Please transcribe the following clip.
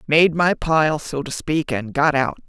made my pile, so to speak, and got out.